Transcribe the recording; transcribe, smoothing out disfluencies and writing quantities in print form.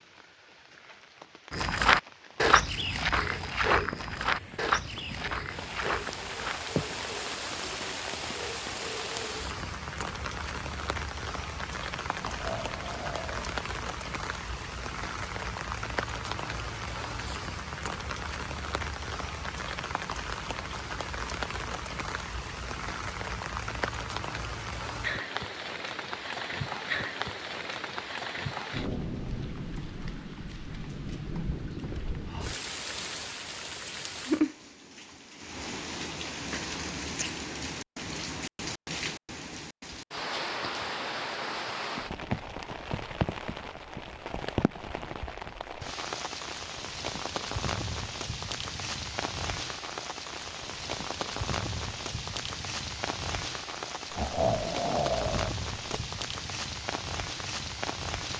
(no speech)